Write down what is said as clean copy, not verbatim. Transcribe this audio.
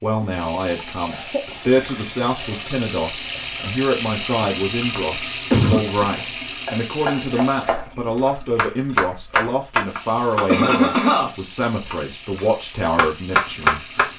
Well, now I had come. There to the south was Tenedos, and here at my side was Imbros. All right, and according to the map, but aloft over Imbros, aloft in a faraway heaven, was Samothrace, the watchtower of Neptune.